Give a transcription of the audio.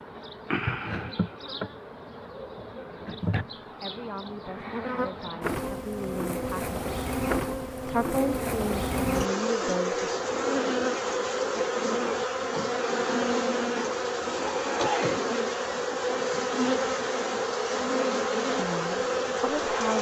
Every omnibus has every meaning package. Tarpaulin streams and needed those. Public housing.